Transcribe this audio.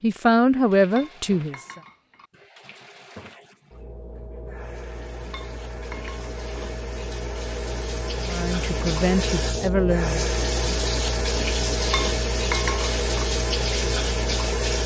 He found, however, to his trying to prevent his ever learning.